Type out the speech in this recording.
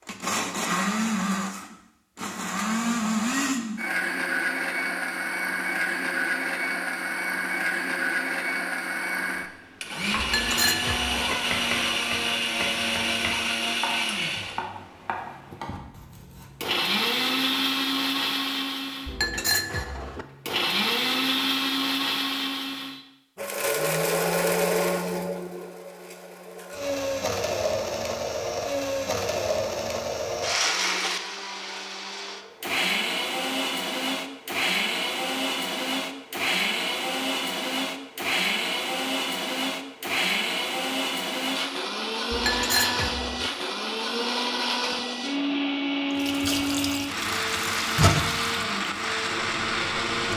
(no speech)